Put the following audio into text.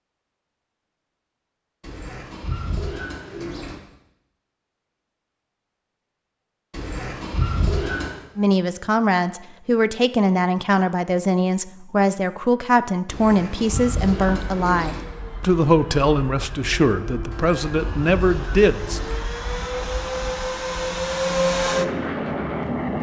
Many of his comrades, who were taken in that encounter by those Indians, were as their cruel captain torn in pieces and burnt alive. To the hotel and rest assured that the president never did.